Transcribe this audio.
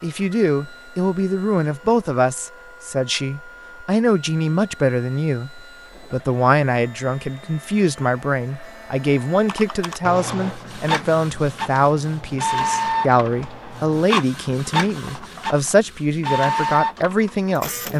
"If you do, it will be the ruin of both of us," said she. "I know Jeannie much better than you." But the wine I had drunk had confused my brain. I gave one kick to the talisman, and it fell into 1,000 pieces. Gallery. A lady came to meet me, of such beauty that I forgot everything else, and